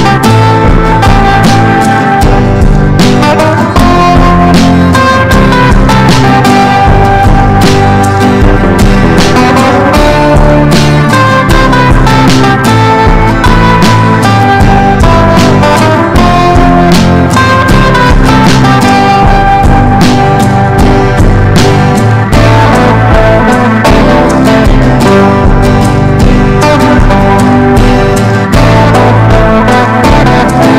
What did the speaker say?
(no speech)